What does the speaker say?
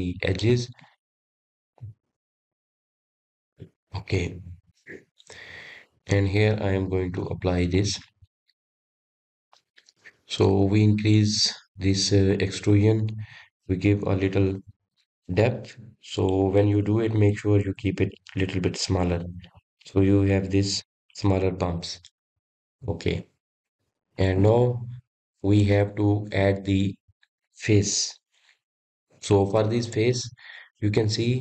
the edges. Okay, and here I am going to apply this. So we increase this extrusion, we give a little depth. So when you do it, make sure you keep it a little bit smaller, so you have this smaller bumps. Okay, and now we have to add the face. So for this face, you can see